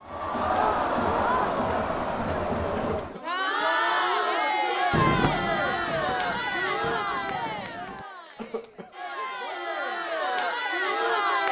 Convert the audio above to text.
(no speech)